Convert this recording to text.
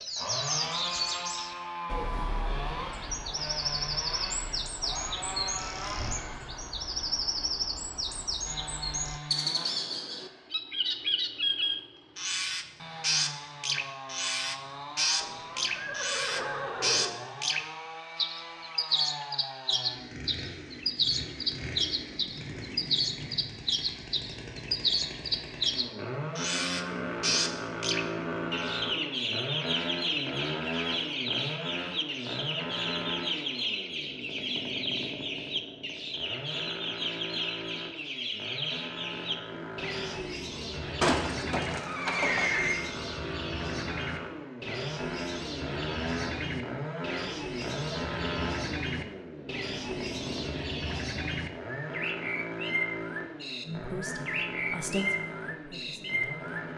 Posting.